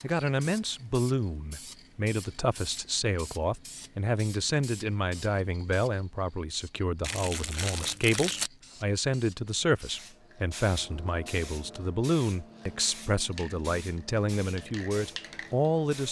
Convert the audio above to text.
I got an immense balloon made of the toughest sailcloth, and having descended in my diving bell and properly secured the hull with enormous cables, I ascended to the surface and fastened my cables to the balloon. Inexpressible delight in telling them in a few words all that is